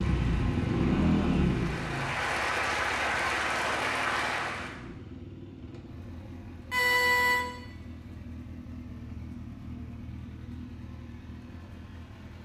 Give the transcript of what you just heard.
(no speech)